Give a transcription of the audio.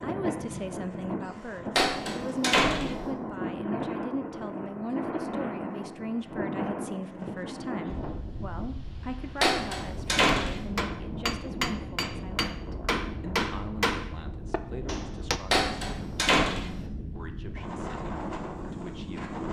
I was to say something about birds. It was never a week went by in which I didn't tell them a wonderful story of a strange bird I had seen for the first time. Well, I could write about that strange bird and make it just as wonderful as I liked. In the island of Atlantis, Plato is described as were Egyptian cities, to which he